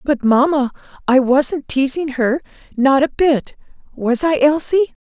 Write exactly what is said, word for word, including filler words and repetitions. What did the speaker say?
But, Mama, I wasn't teasing her, not a bit. Was I, Elsie?